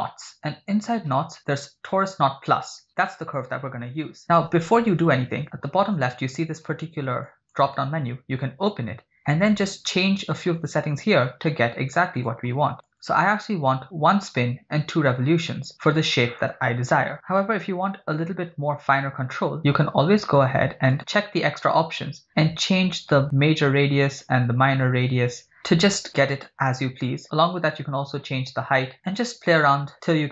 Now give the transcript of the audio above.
knots. And inside knots, there's torus knot plus. That's the curve that we're going to use. Now, before you do anything, at the bottom left, you see this particular drop-down menu. You can open it and then just change a few of the settings here to get exactly what we want. So I actually want 1 spin and 2 revolutions for the shape that I desire. However, if you want a little bit more finer control, you can always go ahead and check the extra options and change the major radius and the minor radius to just get it as you please. Along with that, you can also change the height and just play around till you